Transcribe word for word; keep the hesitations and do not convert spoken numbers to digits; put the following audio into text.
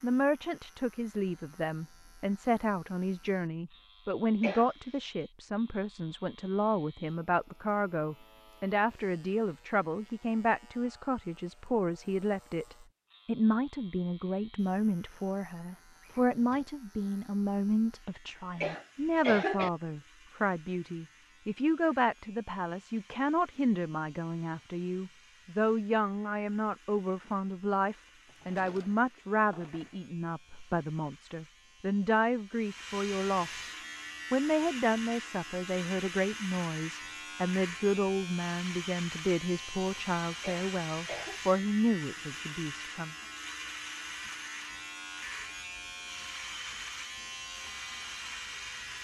The merchant took his leave of them, and set out on his journey, but when he got to the ship some persons went to law with him about the cargo, and after a deal of trouble he came back to his cottage as poor as he had left it. It might have been a great moment for her, for it might have been a moment of triumph. "Never, father," cried Beauty. "If you go back to the palace you cannot hinder my going after you. Though young, I am not over fond of life, and I would much rather be eaten up by the monster than die of grief for your loss." When they had done their supper they heard a great noise, and the good old man began to bid his poor child farewell, for he knew it was the beast coming.